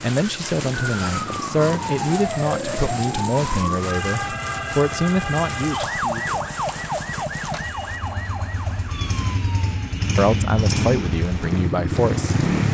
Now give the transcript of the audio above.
And then she said unto the knight, Sir, it needeth not to put me to more pain or labour, for it seemeth not you to feed, or else I must fight with you and bring you by force.